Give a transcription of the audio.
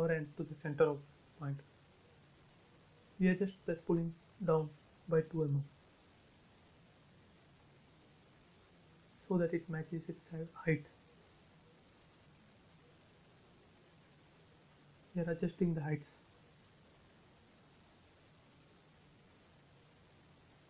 end to the center of the point. We adjust the spooling down by 2 mm so that it matches its height. We are adjusting the heights.